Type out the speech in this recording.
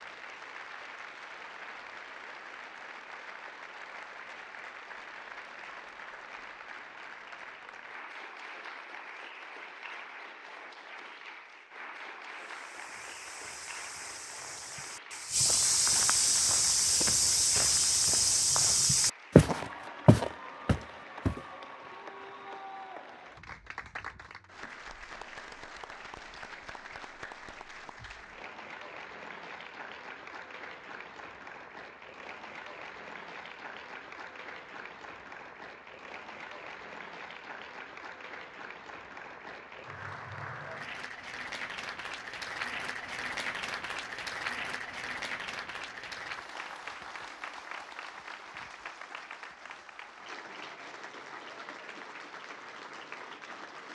(no speech)